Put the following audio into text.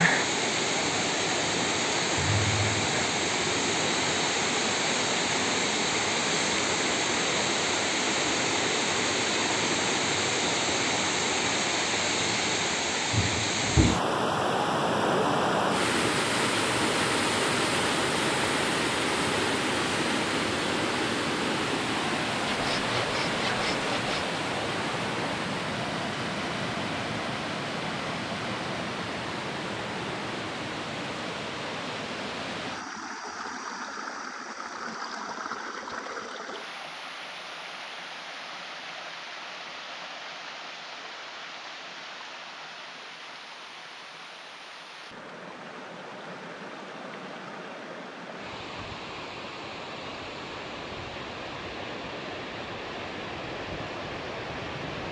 (no speech)